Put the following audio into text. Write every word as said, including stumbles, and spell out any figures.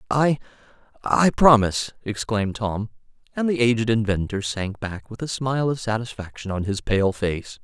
I... I promise," exclaimed Tom, and the aged inventor sank back with a smile of satisfaction on his pale face.